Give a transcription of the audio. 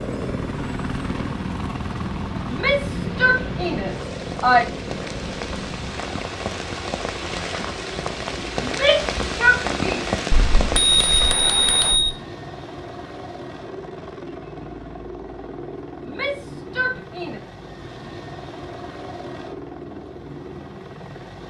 Mr. Penis,